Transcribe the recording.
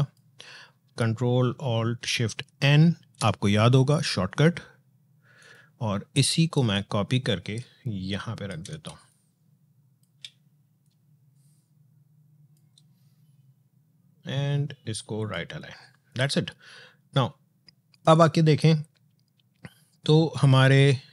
Ctrl-Alt-Shift-N आपको याद होगा शॉर्टकट, और इसी को मैं कॉपी करके यहाँ पे रख देता हूँ। एंड इसको right align, that's it. Now अब आके देखें तो हमारे